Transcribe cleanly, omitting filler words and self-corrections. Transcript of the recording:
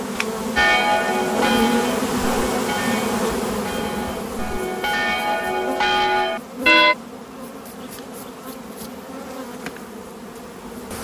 (no speech)